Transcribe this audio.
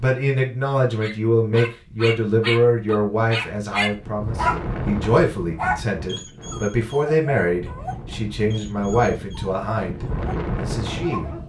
But in acknowledgement, you will make your deliverer your wife as I have promised. He joyfully consented, but before they married, she changed my wife into a hind. This is she.